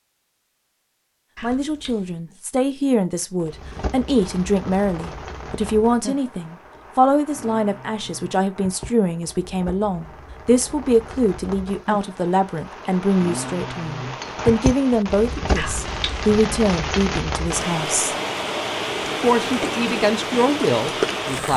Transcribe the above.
My little children, stay here in this wood, and eat and drink merrily. But if you want anything, follow this line of ashes which I have been strewing as we came along. This will be a clue to lead you out of the labyrinth and bring you straight home." Then giving them both a kiss, he returned weeping to his house. "Of course, we began to your will," replied